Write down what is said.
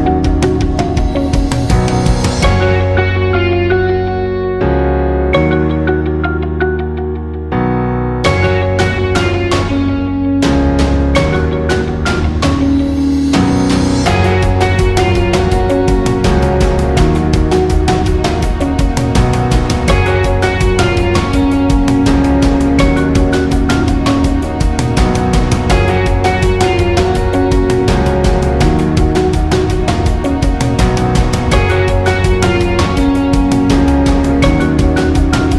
(no speech)